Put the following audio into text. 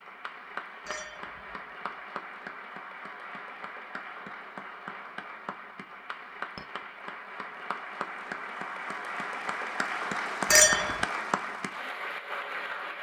(no speech)